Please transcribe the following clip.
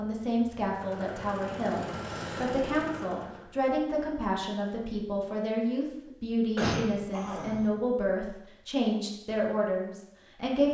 on the same scaffold at Tower Hill; but the council, dreading the compassion of the people for their youth, beauty, innocence, and noble birth, changed their orders, and gave